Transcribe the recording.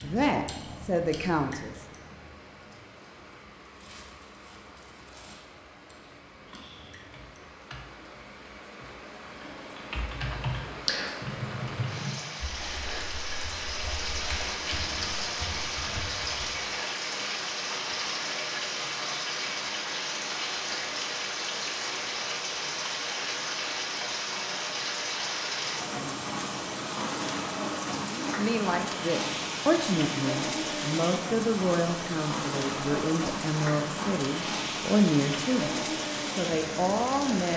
"That," said the Countess, "mean like this." Fortunately, most of the royal counselors were in the Emerald City or near to it, so they all met